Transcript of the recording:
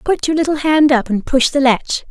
Put your little hand up and push the latch.